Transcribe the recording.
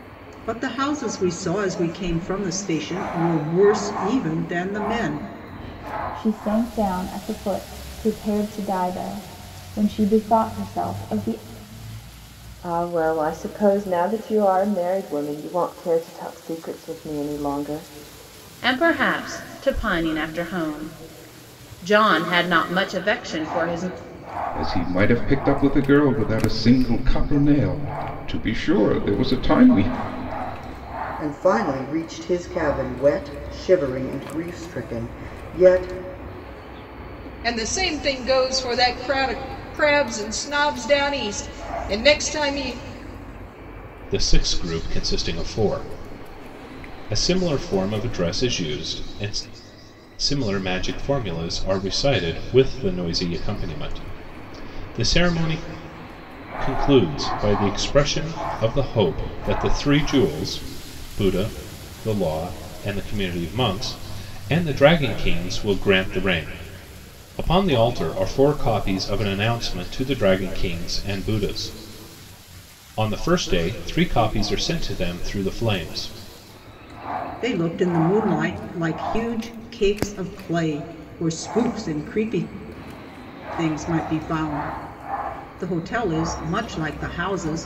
But the houses we saw as we came from the station were worse even than the men. She sank down at the foot, prepared to die there, when she bethought herself of the... Ah, well, I suppose now that you are a married woman, you won't care to talk secrets with me any longer. And perhaps to pining after home. John had not much affection for his... As he might have picked up with a girl without a single copper nail. To be sure, there was a time we... And finally reached his cabin, wet, shivering, and grief-stricken, yet... And the same thing goes for that crowd of crabs and snobs down east. And next time you... The sixth group consisting of 4. A similar form of address is used, and similar magic formulas are recited with the noisy accompaniment. The ceremony concludes by the expression of the hope that the 3 jewels, Buddha, the law, and the community of monks, and the Dragon Kings will grant the rain. Upon the altar are 4 copies of an announcement to the Dragon Kings and Buddhas. On the first day, 3 copies are sent to them through the flames. They looked in the moonlight like huge cakes of clay, where spooks and creepy things might be found. The hotel is much like the houses